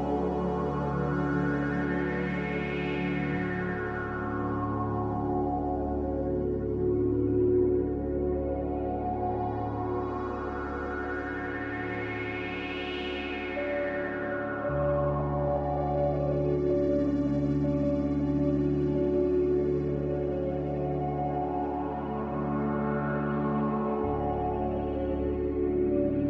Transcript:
(no speech)